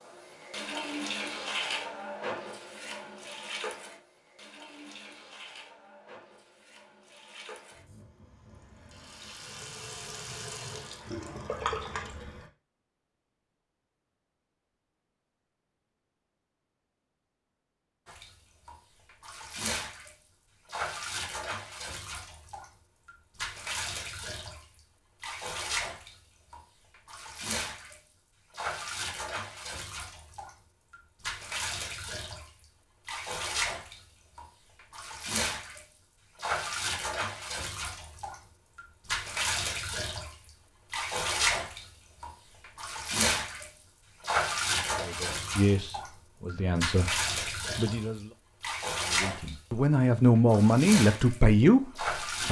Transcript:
Yes, was the answer. But it was waiting. When I have no more money left to pay you,